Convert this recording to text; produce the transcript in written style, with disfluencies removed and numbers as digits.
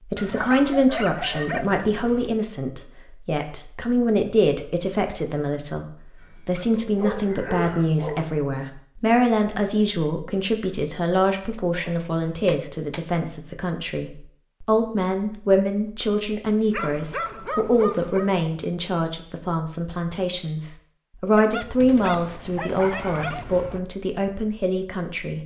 It was the kind of interruption that might be wholly innocent, yet, coming when it did, it affected them a little. There seemed to be nothing but bad news everywhere. Maryland, as usual, contributed her large proportion of volunteers to the defence of the country. Old men, women, children and Negroes were all that remained in charge of the farms and plantations. A ride of 3 miles through the old forest brought them to the open, hilly country,